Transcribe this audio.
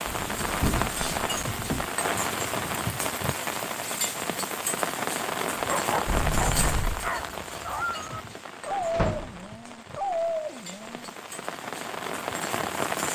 (no speech)